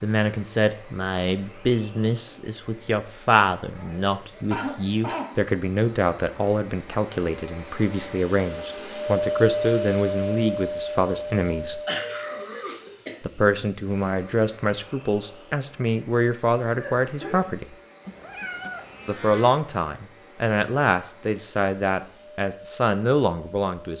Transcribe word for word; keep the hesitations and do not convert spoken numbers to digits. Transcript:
The mannequin said, "My business is with your father, not with you." There could be no doubt that all had been calculated and previously arranged. Monte Cristo then was in league with his father's enemies. The person to whom I addressed my scruples asked me where your father had acquired his property. For a long time, and at last they decided that, as the son no longer belonged to his